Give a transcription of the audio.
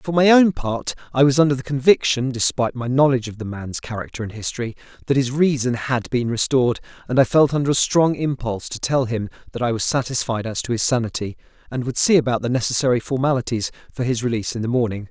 For my own part, I was under the conviction, despite my knowledge of the man's character and history, that his reason had been restored, and I felt under a strong impulse to tell him that I was satisfied as to his sanity, and would see about the necessary formalities for his release in the morning.